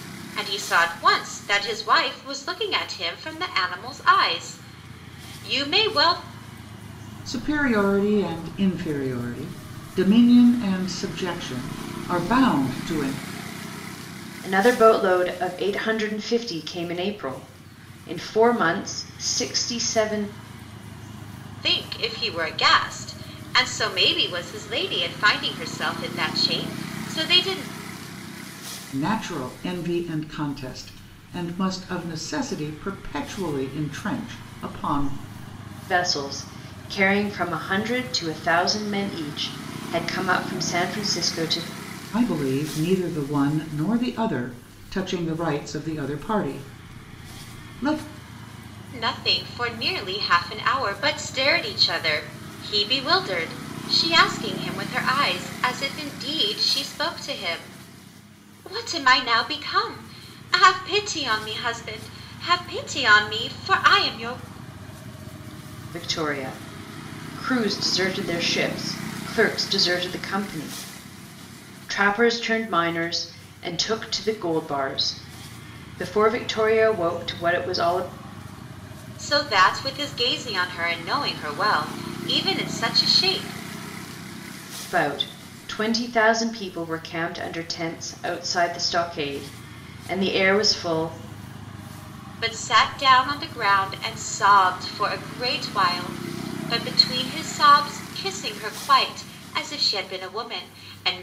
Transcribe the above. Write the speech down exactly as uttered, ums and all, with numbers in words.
and he saw at once that his wife was looking at him from the animal's eyes. You may well... Superiority and inferiority, dominion and subjection are bound to it. Another boatload of eight hundred fifty came in April. In four months, sixty-seven... Think if he were aghast, and so maybe was his lady at finding herself in that shape, so they didn't... Natural envy and contest, and must of necessity perpetually entrench upon... Vessels, carrying from a hundred to a thousand men each, had come up from San Francisco to... I believe neither the one nor the other touching the rights of the other party. Let... Nothing for nearly half an hour, but stare at each other, he bewildered, she asking him with her eyes, as if indeed she spoke to him. What am I now become? Have pity on me, husband, have pity on me, for I am your... Victoria. Crews deserted their ships, clerks deserted the company. Trappers turned miners and took to the gold bars. Before Victoria awoke to what it was all about. So that with his gazing on her and knowing her well, even in such a shape. About twenty thousand people were camped under tents outside the stockade, and the air was full. But sat down on the ground and sobbed for a great while, but between his sobs kissing her quite as if she had been a woman, and